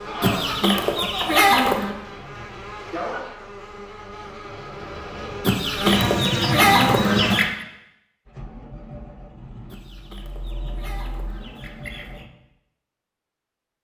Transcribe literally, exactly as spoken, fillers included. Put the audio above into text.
(no speech)